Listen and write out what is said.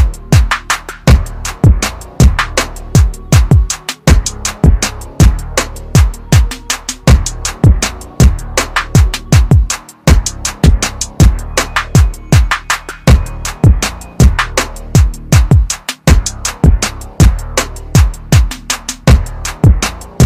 (no speech)